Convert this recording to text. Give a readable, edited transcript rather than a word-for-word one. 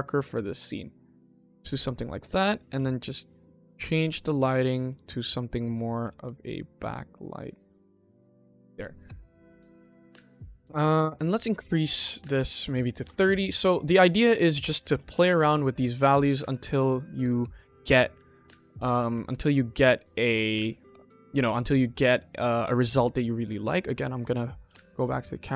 darker for this scene. So something like that, and then just change the lighting to something more of a backlight there. And let's increase this maybe to 30. So the idea is just to play around with these values until you get a result that you really like. Again, I'm gonna go back to the camera.